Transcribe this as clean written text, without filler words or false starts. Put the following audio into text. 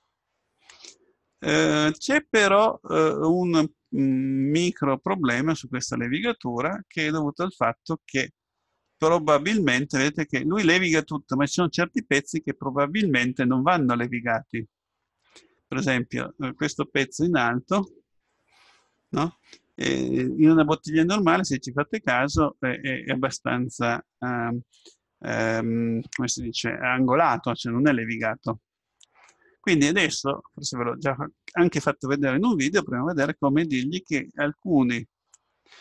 C'è però un micro problema su questa levigatura, che è dovuto al fatto che probabilmente, vedete che lui leviga tutto, ma ci sono certi pezzi che probabilmente non vanno levigati. Per esempio, questo pezzo in alto, no? In una bottiglia normale, se ci fate caso, è abbastanza, come si dice, angolato, cioè non è levigato. Quindi adesso, forse ve l'ho già anche fatto vedere in un video, proviamo a vedere come dirgli che alcuni